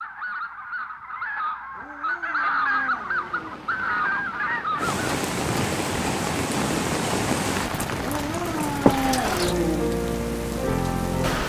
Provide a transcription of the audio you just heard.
(no speech)